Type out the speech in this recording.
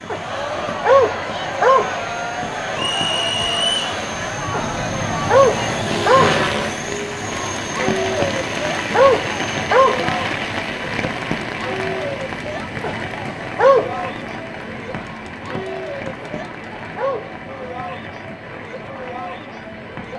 (no speech)